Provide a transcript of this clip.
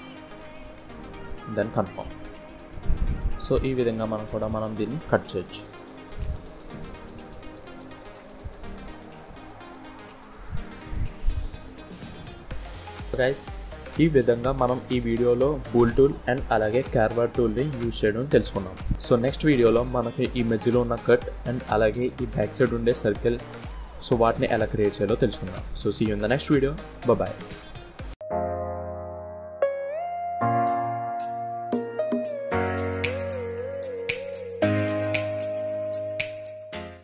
Then confirm. So ఈ విధంగా మనం దీన్ని కట్ చేయొచ్చు. గైస్, ఈ విధంగా మనం ఈ వీడియోలో బూల్ టూల్ అండ్ అలాగే క్యార్వర్ టూల్ని యూజ్ చేయడం తెలుసుకున్నాం. సో నెక్స్ట్ వీడియోలో మనకి ఈ మధ్యలో ఉన్న కట్ అండ్ అలాగే ఈ బ్యాక్ సైడ్ ఉండే సర్కిల్, సో వాటిని ఎలా క్రియేట్ చేయాలో తెలుసుకుందాం. So see you in the next video. Bye.